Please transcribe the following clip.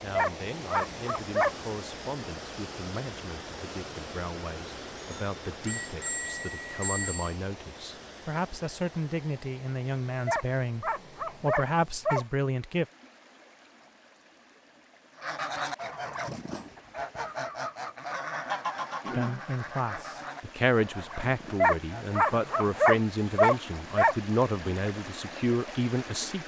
Now and then I have entered into correspondence with the management of the different railways about the defects that have come under my notice. Perhaps a certain dignity in the young man's bearing, or perhaps his brilliant gift. In class. The carriage was packed already, and but for a friend's intervention, I could not have been able to secure even a seat.